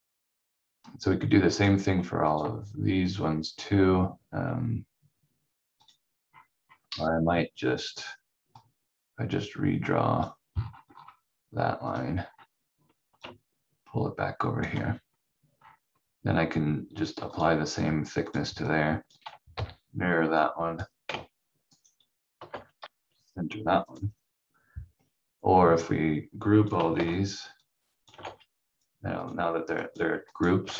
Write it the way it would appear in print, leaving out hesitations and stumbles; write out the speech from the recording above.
So we could do the same thing for all of these ones too. Or I might just, I just redraw that line, pull it back over here. Then I can just apply the same thickness to there, mirror that one, center that one. Or if we group all these, now that they're groups,